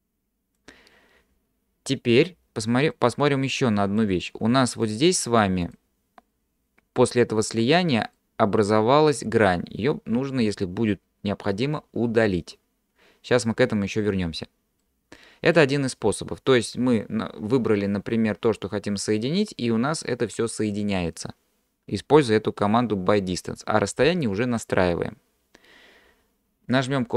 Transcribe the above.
Теперь посмотрим еще на одну вещь. У нас вот здесь с вами после этого слияния образовалась грань. Ее нужно, если будет необходимо, удалить. Сейчас мы к этому еще вернемся. Это один из способов. То есть мы выбрали, например, то, что хотим соединить, и у нас это все соединяется, используя эту команду ByDistance. А расстояние уже настраиваем. Нажмем